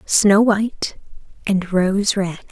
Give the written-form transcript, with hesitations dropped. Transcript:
Snow White and Rose Red.